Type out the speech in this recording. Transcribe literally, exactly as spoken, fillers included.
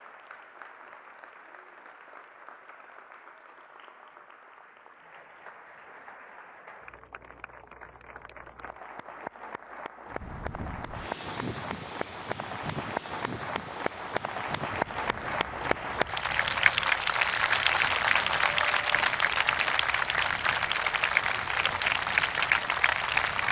(no speech)